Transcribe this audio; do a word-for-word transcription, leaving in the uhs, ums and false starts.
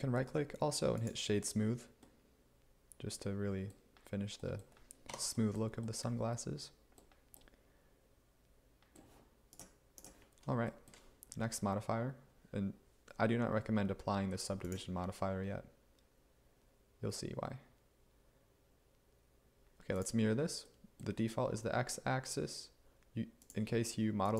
can right click also and hit shade smooth just to really finish the smooth look of the sunglasses. Alright, next modifier, and I do not recommend applying this subdivision modifier yet. You'll see why. Okay, let's mirror this. The default is the x-axis. You, in case you model